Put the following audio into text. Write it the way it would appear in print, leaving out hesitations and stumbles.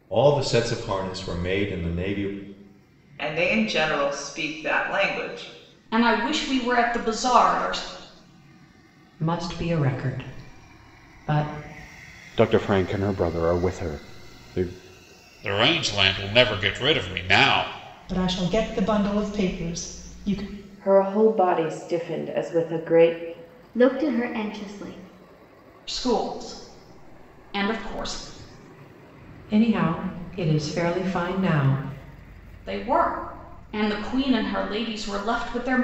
All the sets of harness were made in the Navy. And they in general speak that language. And I wish we were at the bazaar. Must be a record. But... Dr. Frank and her brother are with her. The rangeland will never get rid of me now. But I shall get the bundle of papers. You can... Her whole body stiffened as with a great... Looked at her anxiously. Schools. And of course. Anyhow, it is fairly fine now. They were. And the Queen and her ladies were left with their